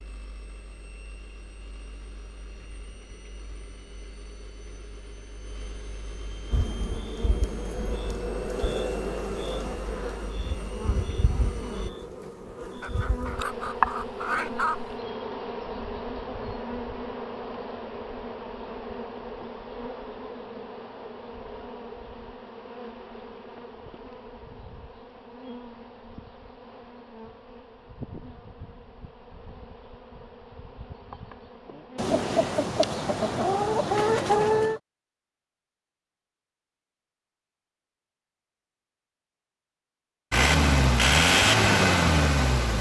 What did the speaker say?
(no speech)